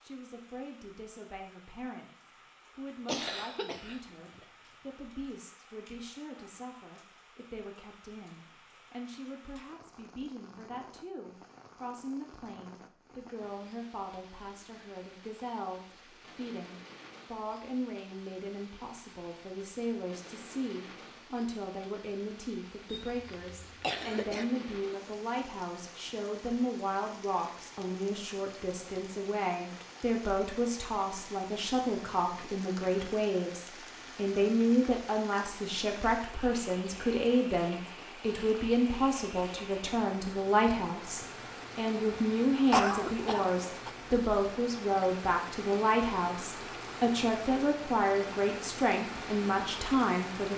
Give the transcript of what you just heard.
She was afraid to disobey her parents, who would most likely beat her, yet the beasts would be sure to suffer if they were kept in, and she would perhaps be beaten for that too. Crossing the plain, the girl and her father passed a herd of gazelles, feeding. Fog and rain made it impossible for the sailors to see until they were in the teeth of the breakers, and then the beam of the lighthouse showed them the wild rocks only a short distance away. Their boat was tossed like a shuttlecock in the great waves, and they knew that unless the shipwrecked persons could aid them, it would be impossible to return to the lighthouse. And with new hands at the oars, the boat was rowed back to the lighthouse, a trip that required great strength and much time for the